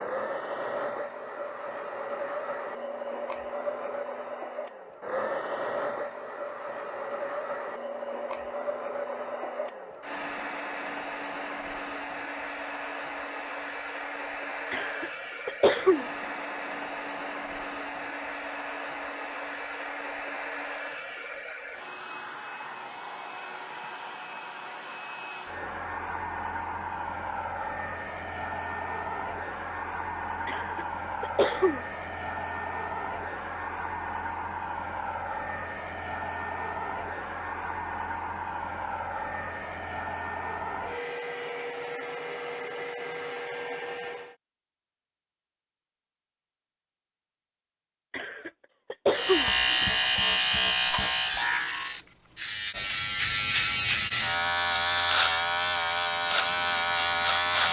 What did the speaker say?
(no speech)